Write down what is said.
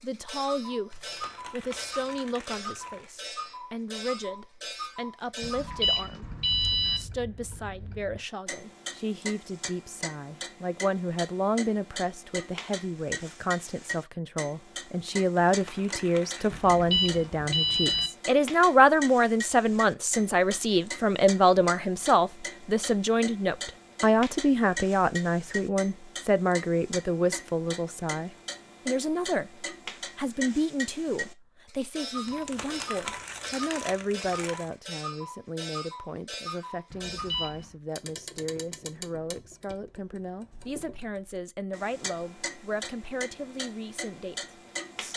The tall youth, with a stony look on his face, and rigid and uplifted arm, stood beside Vereshchagin. She heaved a deep sigh, like one who had long been oppressed with the heavy weight of constant self-control, and she allowed a few tears to fall unheeded down her cheeks. It is now rather more than 7 months since I received from M. Valdemar himself the subjoined note. I ought to be happy, oughtn't I, sweet one? Said Marguerite with a wistful little sigh. There's another. Has been beaten too. They say he's nearly done for. Had not everybody about town recently made a point of effecting the device of that mysterious and heroic Scarlet Pimpernel? These appearances in the right lobe were of comparatively recent date.